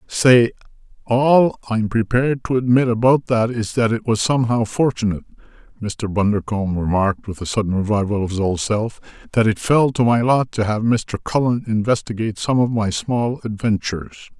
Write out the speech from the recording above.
say, all I'm prepared to admit about that is that it was somehow fortunate, Mr. Bundercombe remarked with a sudden revival of his old self, that it fell to my lot to have Mr. Cullen investigate some of my small adventures.